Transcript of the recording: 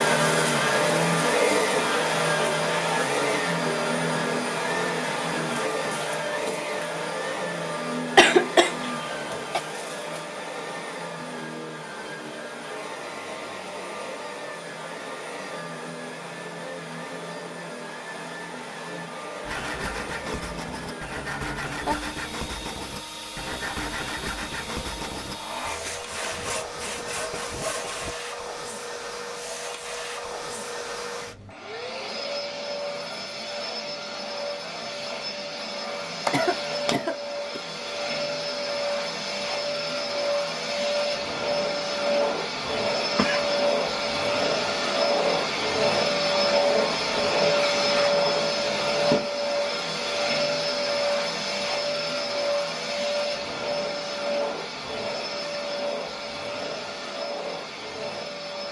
(no speech)